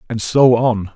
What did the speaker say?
and so on.